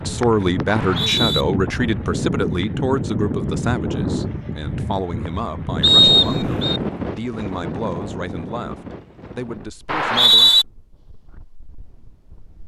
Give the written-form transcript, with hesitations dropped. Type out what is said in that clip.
Sorely battered Shadow retreated precipitately towards a group of the savages, and following him up, I rushed among them, dealing my blows right and left. They would disperse in all directions.